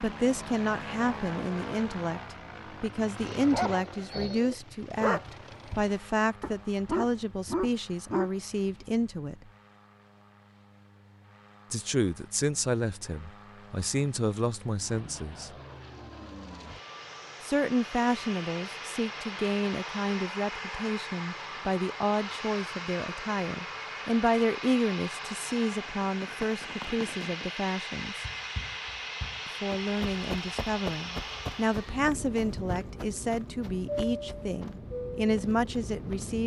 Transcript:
But this cannot happen in the intellect, because the intellect is reduced to act by the fact that the intelligible species are received into it. It is true that since I left him, I seem to have lost my senses. Certain fashionables seek to gain a kind of reputation by the odd choice of their attire, and by their eagerness to seize upon the first caprices of the fashions, for learning and discovering. Now the passive intellect is said to be each thing, inasmuch as it receives